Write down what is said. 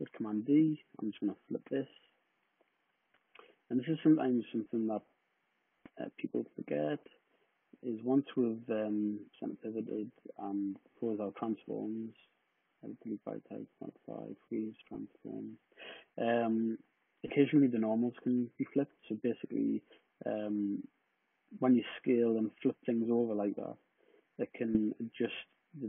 with Command D, I'm just going to flip this. And this is sometimes something that people forget, is once we've center pivoted and close our transforms, delete by type, modify, freeze, transform. Occasionally the normals can be flipped, so basically when you scale and flip things over like that, it can adjust the